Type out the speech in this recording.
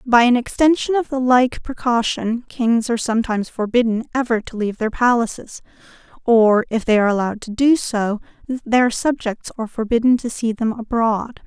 By an extension of the like precaution, kings are sometimes forbidden ever to leave their palaces, or, if they are allowed to do so, their subjects are forbidden to see them abroad.